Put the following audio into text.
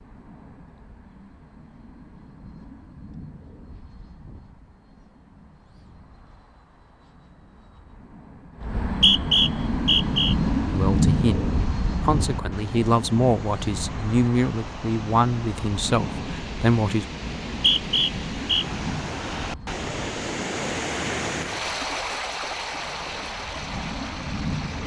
Well to him. Consequently, he loves more what is numerically one with himself than what is